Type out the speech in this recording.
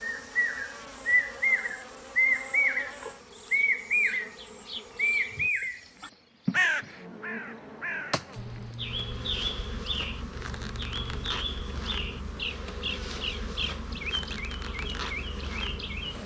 (no speech)